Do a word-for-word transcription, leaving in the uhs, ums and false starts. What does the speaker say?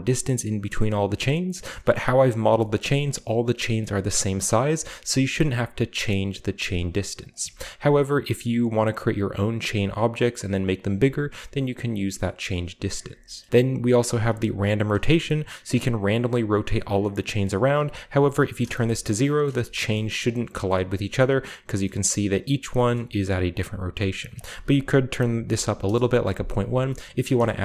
distance in between all the chains, but how I've modeled the chains, all the chains are the same size, so you shouldn't have to change the chain distance. However, if you want to create your own chain objects and then make them bigger, then you can use that change distance. Then we also have the random rotation, so you can randomly rotate all of the chains around. However, if you turn this to zero, the chains shouldn't collide with each other because you can see that each one is at a different rotation. But you could turn this up a little bit, like a zero point one, if you want to add